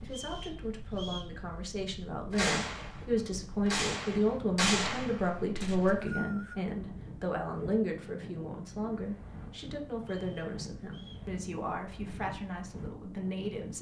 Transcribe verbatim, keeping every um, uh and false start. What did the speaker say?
If his object were to prolong the conversation about Lynn, he was disappointed, for the old woman had turned abruptly to her work again, and, though Alan lingered for a few moments longer, she took no further notice of him. As you are, if you fraternized a little with the natives